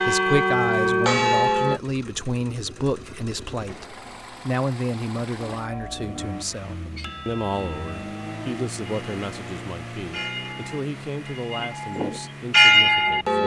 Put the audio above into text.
His quick eyes wandered alternately between his book and his plate. Now and then he muttered a line or two to himself. Them all over, heedless of what their messages might be, until he came to the last and most insignificant